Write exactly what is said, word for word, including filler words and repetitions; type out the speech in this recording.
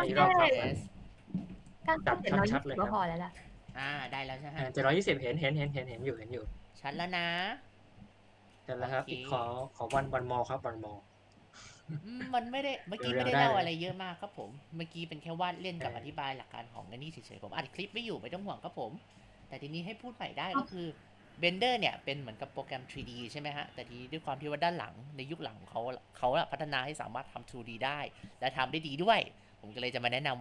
กี่รอบครับการจับเจ็ดร้อยยี่สิบก็พอแล้วล่ะอ่าได้แล้วใช่ไหมเจ็ดร้อยยี่สิบเห็นเห็นเห็นเห็นเห็นอยู่เห็นอยู่ชัดแล้วนะชัดแล้วครับอีกขอขอวันวันมอครับวันมอมันไม่ได้เมื่อกี้ไม่ได้เล่าอะไรเยอะมากครับผมเมื่อกี้เป็นแค่วาดเล่นกับอธิบายหลักการของนี่เฉยๆผมอัดคลิปไม่อยู่ไม่ต้องห่วงครับผมแต่ทีนี้ให้พูดใหม่ได้ก็คือ Blender เนี่ยเป็นเหมือนกับโปรแกรม ทรี ดี ใช่ไหมฮะแต่ทีนี้ด้วยความที่ว่าด้านหลังในยุคหลังของเขาเขาพัฒนาให้สามารถทำ ทู ดี ได้และทำได้ดีด้วยผมก็เลยจะมาแนะนำ